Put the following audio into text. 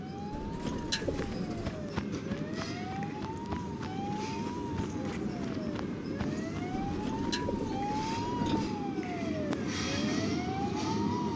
(no speech)